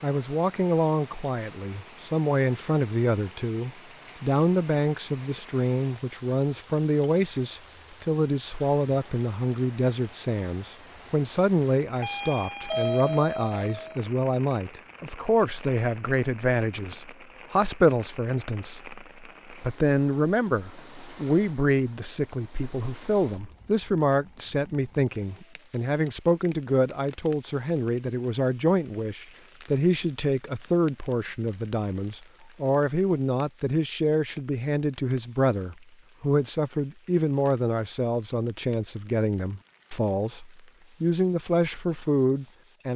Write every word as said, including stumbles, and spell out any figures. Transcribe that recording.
I was walking along quietly, some way in front of the other two, down the banks of the stream which runs from the oasis till it is swallowed up in the hungry desert sands, when suddenly I stopped and rubbed my eyes as well I might. Of course they have great advantages, hospitals for instance; but then, remember, we breed the sickly people who fill them. This remark set me thinking, and having spoken to Good, I told Sir Henry that it was our joint wish that he should take a third portion of the diamonds, or if he would not, that his share should be handed to his brother, who had suffered even more than ourselves on the chance of getting them, falls, using the flesh for food, and